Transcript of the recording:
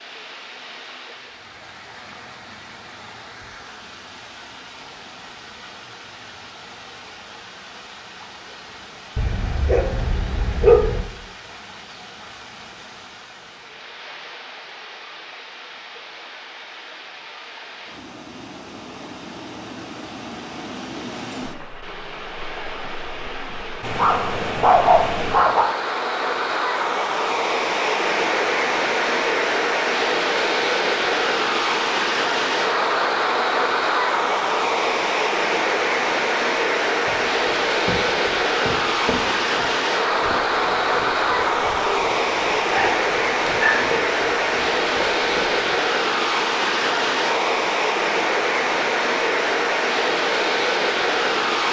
(no speech)